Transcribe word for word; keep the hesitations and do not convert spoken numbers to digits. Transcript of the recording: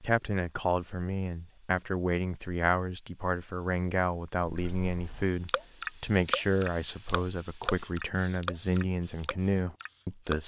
The captain had called for me, and after waiting three hours, departed for Wrangell without leaving any food, to make sure, I suppose, of a quick return of his Indians and canoe. The